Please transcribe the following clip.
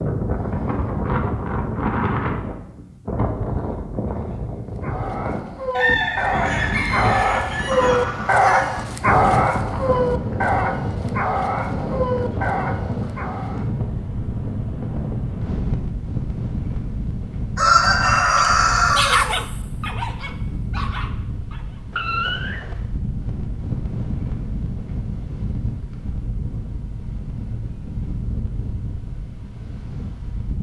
(no speech)